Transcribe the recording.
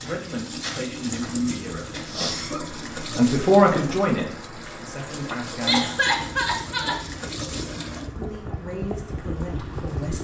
regiment was stationed in India at the time. And before I could join it, the second Afghan... We raised the political list.